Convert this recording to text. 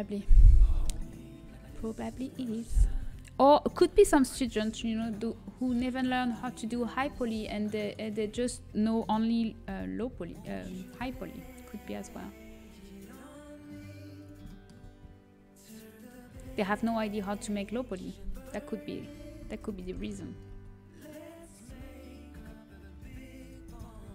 Probably is. Or it could be some students, you know, who never learn how to do high poly and they just know only low poly, high poly. Could be as well. They have no idea how to make low poly. That could be the reason.